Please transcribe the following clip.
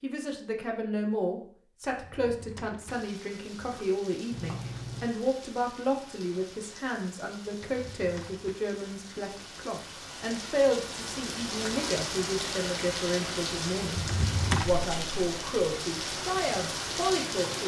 He visited the cabin no more, sat close to Tant Sunny drinking coffee all the evening, and walked about loftily with his hands under the coat-tails of the German's black cloth, and failed to see even a nigger who wished them a deferential good morning. What I call cruelty, dire, folly cruelty.